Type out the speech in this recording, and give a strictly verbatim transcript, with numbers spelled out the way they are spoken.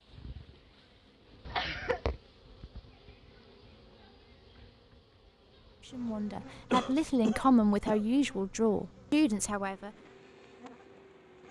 Wonder had little in common with her usual drawl. Students, however,